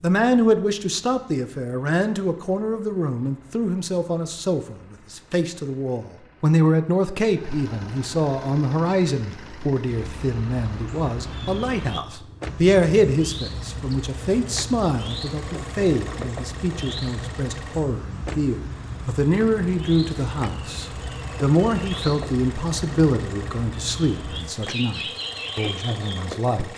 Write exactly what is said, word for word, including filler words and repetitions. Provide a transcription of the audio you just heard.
The man who had wished to stop the affair ran to a corner of the room and threw himself on a sofa with his face to the wall. When they were at North Cape, even, he saw on the horizon, poor dear thin man that he was, a lighthouse. Pierre hid his face, from which a faint smile began to fade while his features now expressed horror and fear. But the nearer he drew to the house, the more he felt the impossibility of going to sleep in such a night. Poor gentleman's life